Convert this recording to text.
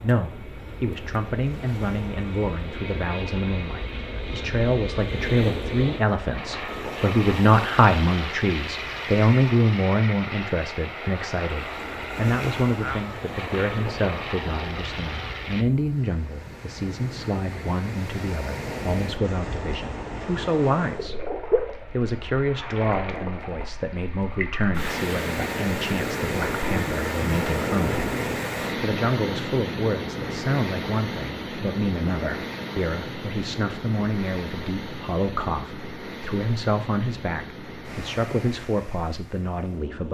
No, he was trumpeting and running and roaring through the valleys in the moonlight. His trail was like the trail of 3 elephants, but he would not hide among the trees. They only grew more and more interested and excited. And that was one of the things that Bagheera himself did not understand. In Indian jungle, the seasons slide one into the other, almost without division. Who so wise? There was a curious drawl in the voice that made Mowgli turn to see whether by any chance the Black Panther were making fun of him. For the jungle was full of words that sound like one thing, but mean another. Bagheera, where he snuffed the morning air with a deep, hollow cough, threw himself on his back, and struck with his forepaws at the nodding leaf above.